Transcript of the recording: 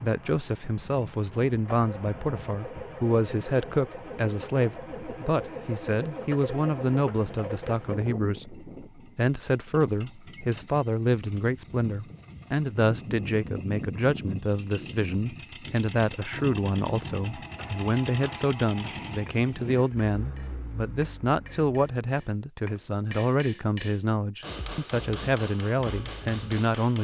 that Joseph himself was laid in bonds by Potiphar, who was his head cook, as a slave; but, he said, he was one of the noblest of the stock of the Hebrews; and said further, his father lived in great splendor. And thus did Jacob make a judgment of this vision, and that a shrewd one also. And when they had so done, they came to the old man, but this not till what had happened to his son had already come to his knowledge, and such as have it in reality, and do not only